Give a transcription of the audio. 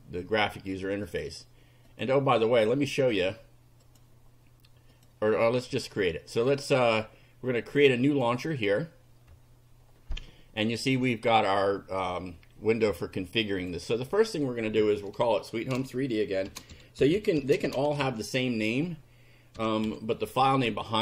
the graphic user interface. And oh, by the way, let me show you, or let's just create it. So let's we're going to create a new launcher here, and you see we've got our window for configuring this. So the first thing we're going to do is we'll call it Sweet Home 3D again. So they can all have the same name, but the file name behind